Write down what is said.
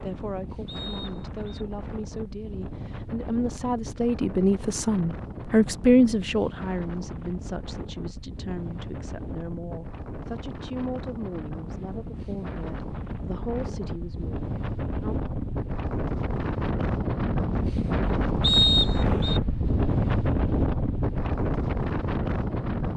Therefore I call to mind those who loved me so dearly, and am the saddest lady beneath the sun. Her experience of short hirings had been such that she was determined to accept no more. Such a tumult of mourning was never before heard. The whole city was mourning.